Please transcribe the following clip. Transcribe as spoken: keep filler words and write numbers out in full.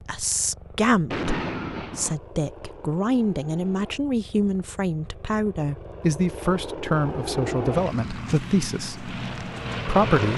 "A scamp," said Dick, grinding an imaginary human frame to powder. "Is the first term of social development, the thesis. Property